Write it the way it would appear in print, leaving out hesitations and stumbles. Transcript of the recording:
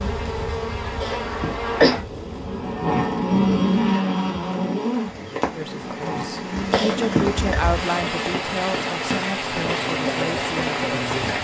Here's of course. Major Creature outlined the details of some of the race universe.